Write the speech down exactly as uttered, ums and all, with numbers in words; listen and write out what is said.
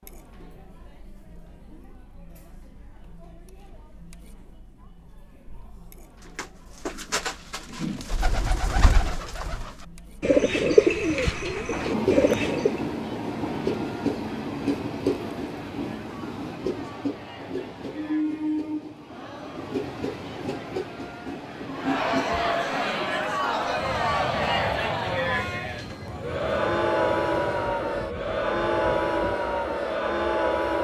(no speech)